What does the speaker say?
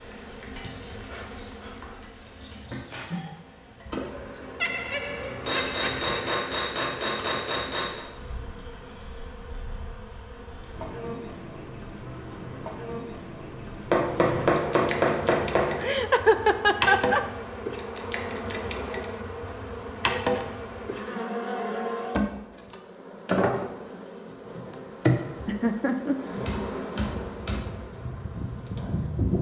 (no speech)